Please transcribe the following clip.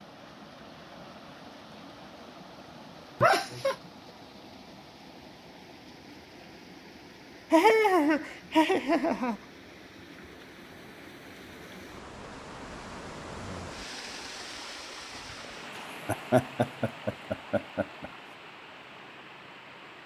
(no speech)